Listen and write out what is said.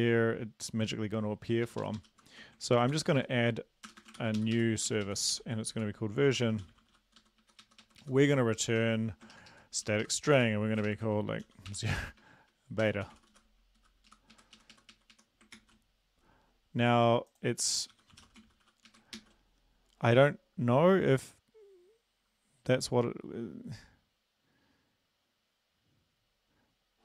where it's magically going to appear from. So I'm just going to add a new service, and it's going to be called version. We're going to return static string, and we're going to be called like beta. Now I don't know if that's what it